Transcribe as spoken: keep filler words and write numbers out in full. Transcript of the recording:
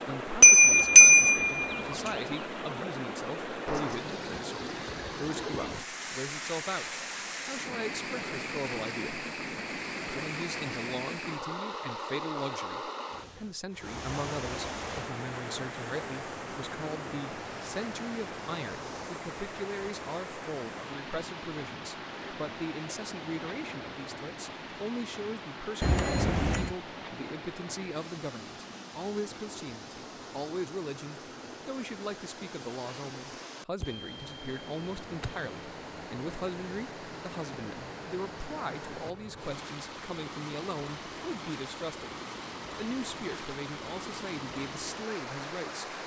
When property is concentrated, society, abusing itself, prohibits those around, wears itself out. How shall I express this horrible idea? Plunges into long continued and fatal luxury. And the century, among others, if my memory serves me rightly, was called the Century of Iron. The capitularies are full of repressive provisions, but the incessant reiteration of these threats only shows the perseverance of the people to the impotency of the government. Always Christianity, always religion, though we should like to speak of the laws only. Husbandry disappeared almost entirely, and with husbandry, the husbandman. The reply to all these questions, coming from me alone, would be distrusting. A new spirit pervading all society gave the slave his rights,